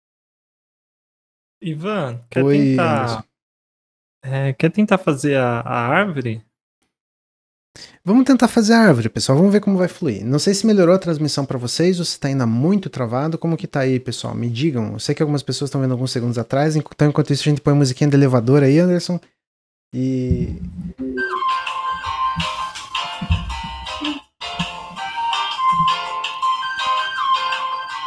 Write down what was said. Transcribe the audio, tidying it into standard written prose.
Ivan, Oi, Anderson. Quer tentar fazer a árvore? Vamos tentar fazer a árvore, pessoal. Vamos ver como vai fluir. Não sei se melhorou a transmissão para vocês ou se está ainda muito travado. Como que tá aí, pessoal? Me digam. Eu sei que algumas pessoas estão vendo alguns segundos atrás. Então, enquanto isso, a gente põe a musiquinha do elevador aí, Anderson. E...